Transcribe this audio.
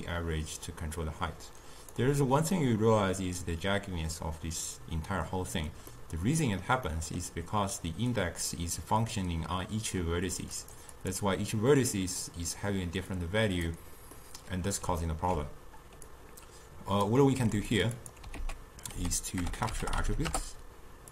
average to control the height. There is one thing you realize is the jagginess of this entire whole thing. The reason it happens is because the index is functioning on each vertices. That's why each vertices is having a different value, and that's causing the problem. What we can do here is to capture attributes